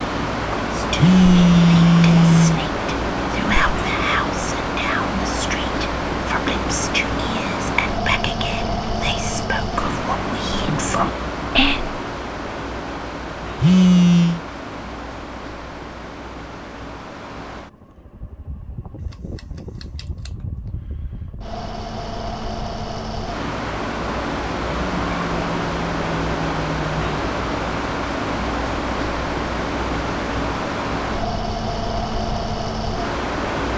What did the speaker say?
Snake throughout the house and down the street, from lips to ears and back again, they spoke of what we hid from N.